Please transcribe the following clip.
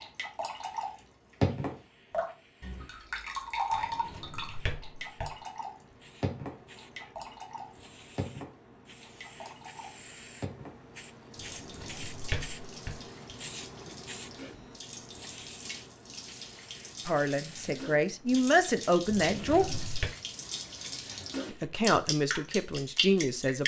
Harlan," said Grace, "you mustn't open that drawer." Account of Mr. Kipling's genius as a